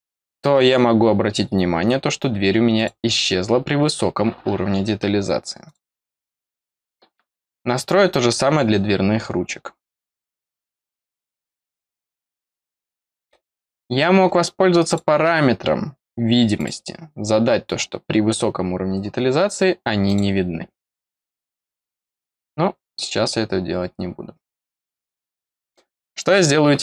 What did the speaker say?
то я могу обратить внимание, то, что дверь у меня исчезла при высоком уровне детализации. Настрою то же самое для дверных ручек. Я мог воспользоваться параметром видимости, задать то, что при высоком уровне детализации они не видны. Но сейчас я этого делать не буду. Что я сделаю